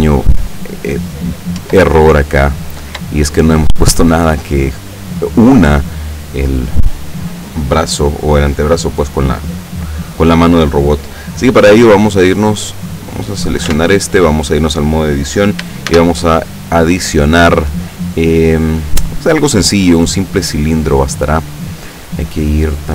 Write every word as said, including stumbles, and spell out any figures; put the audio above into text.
pequeño eh, error acá, y es que no hemos puesto nada que una el brazo o el antebrazo pues con la con la mano del robot. Así que para ello vamos a irnos, vamos a seleccionar este, vamos a irnos al modo de edición y vamos a adicionar eh, algo sencillo, un simple cilindro bastará. Hay que ir